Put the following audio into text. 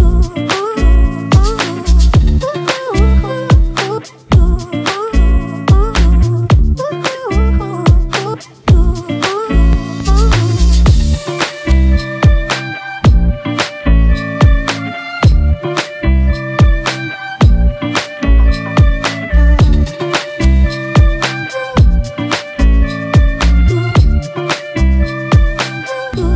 (no speech)